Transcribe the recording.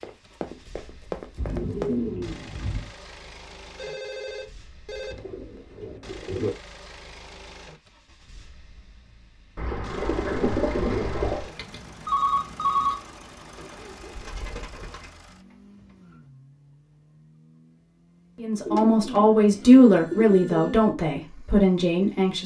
Almost always do lurk, really though, don't they? Put in Jane anxiously.